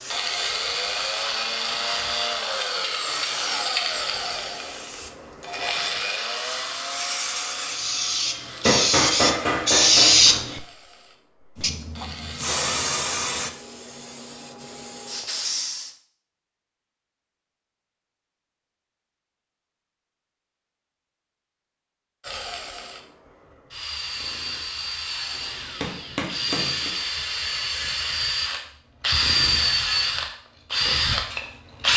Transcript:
(no speech)